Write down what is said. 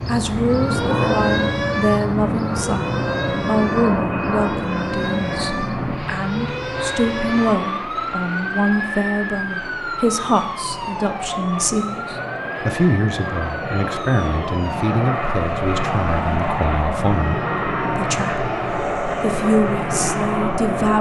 As rose the flower their loving song, a woman welcomed each, and, stooping low on one fair brow, his heart's adoption sealed. A few years ago, an experiment in the feeding of pigs was tried on the Cornell farm. The trap, the furious sleigh devoured